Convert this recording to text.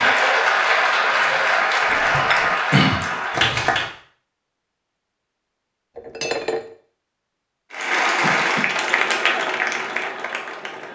(no speech)